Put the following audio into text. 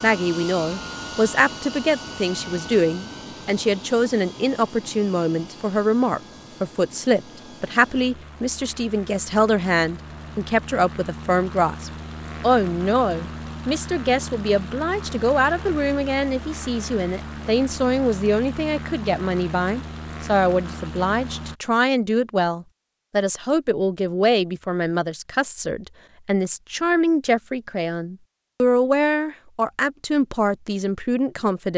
Maggie, we know, was apt to forget the things she was doing, and she had chosen an inopportune moment for her remark. Her foot slipped, but happily, Mr. Stephen Guest held her hand and kept her up with a firm grasp. "Oh no, Mr. Guest will be obliged to go out of the room again if he sees you in it. Plain sewing was the only thing I could get money by, so I was obliged to try and do it well. Let us hope it will give way before my mother's custard and this charming Geoffrey crayon." You are aware or apt to impart these imprudent confidences